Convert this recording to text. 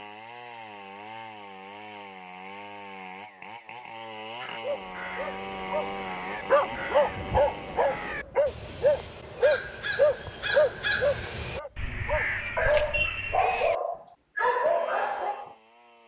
(no speech)